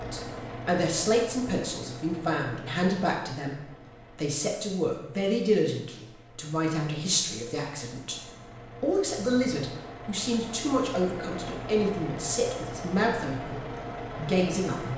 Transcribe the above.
and their slates and pencils have been found and handed back to them, they set to work very diligently to write out a history of the accident. All except the lizard, who seemed too much overcome to do anything but sit with its mouth open, gazing up